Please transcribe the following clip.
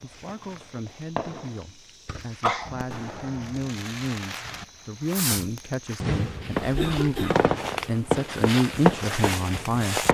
He sparkles from head to heel, as he's clad in 10 million moons. The real moon catches him, and every movement then sets a new inch of him on fire.